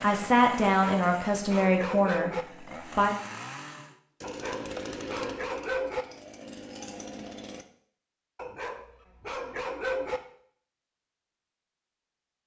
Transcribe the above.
I sat down in our customary corner.